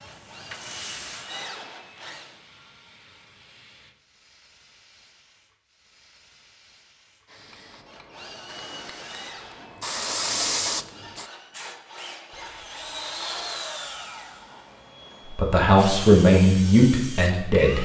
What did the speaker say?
But the house remained mute and dead.